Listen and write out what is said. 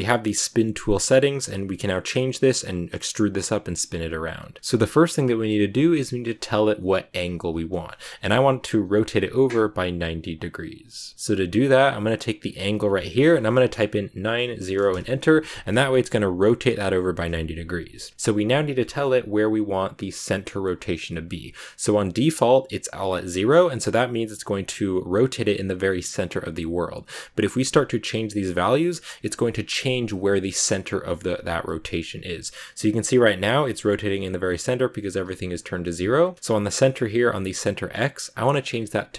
We have these spin tool settings, and we can now change this and extrude this up and spin it around. So the first thing that we need to do is we need to tell it what angle we want. And I want to rotate it over by 90 degrees. So to do that, I'm going to take the angle right here and I'm going to type in 90 and enter. And that way it's going to rotate that over by 90 degrees. So we now need to tell it where we want the center rotation to be. So on default, it's all at 0. And so that means it's going to rotate it in the very center of the world. But if we start to change these values, it's going to change where the center of that rotation is. So you can see right now it's rotating in the very center because everything is turned to 0. So on the center here, on the center X, I want to change that to